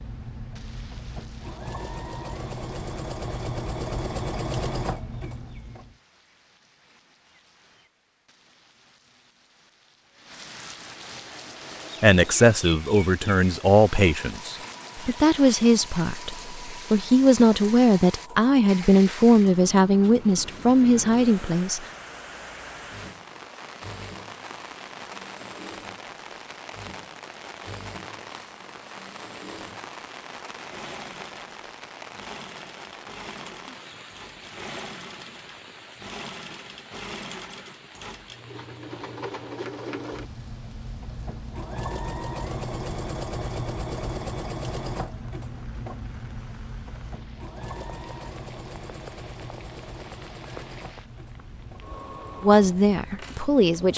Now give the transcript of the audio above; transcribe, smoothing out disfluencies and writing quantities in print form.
An excessive overturns all patience. But that was his part, for he was not aware that I had been informed of his having witnessed from his hiding place was there pulleys which